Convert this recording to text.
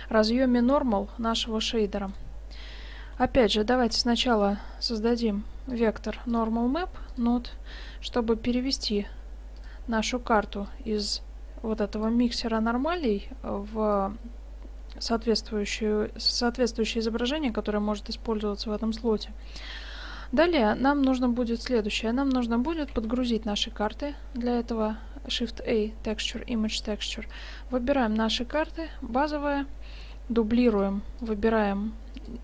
разъеме normal нашего шейдера. Опять же, давайте сначала создадим вектор normal map node, чтобы перевести нашу карту из вот этого миксера нормалей в соответствующее изображение, которое может использоваться в этом слоте. Далее нам нужно будет следующее. Нам нужно будет подгрузить наши карты. Для этого Shift-A, Texture, Image Texture. Выбираем наши карты, базовые, дублируем, выбираем